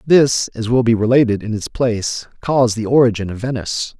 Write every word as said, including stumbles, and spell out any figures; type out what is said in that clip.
This, as will be related in its place, caused the origin of Venice.